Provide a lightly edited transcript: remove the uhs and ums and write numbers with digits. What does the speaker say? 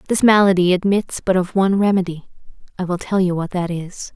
This malady admits but of one remedy. I will tell you what that is.